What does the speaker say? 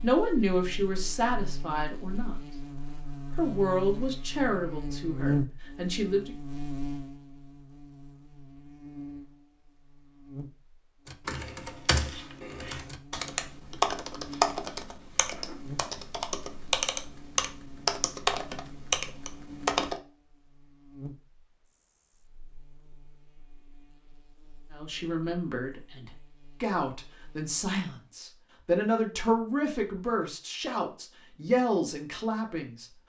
No one knew if she were satisfied or not. Her world was charitable to her, and she lived she remembered, and gout, then silence, then another terrific burst, shouts, yells, and clappings.